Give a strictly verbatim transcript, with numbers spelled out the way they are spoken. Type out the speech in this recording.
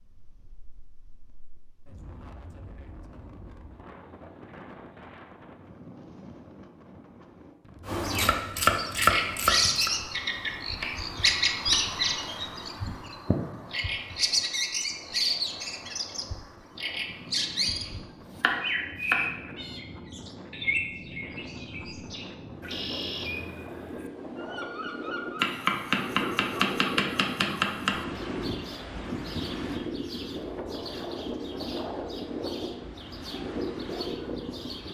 (no speech)